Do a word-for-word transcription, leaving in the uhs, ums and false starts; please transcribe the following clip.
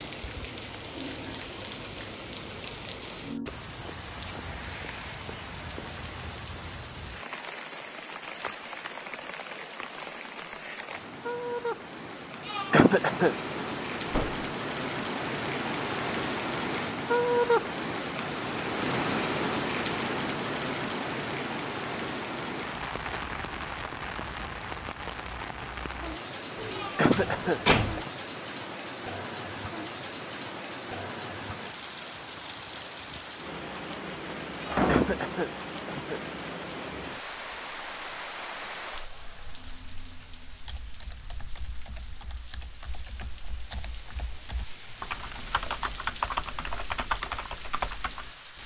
(no speech)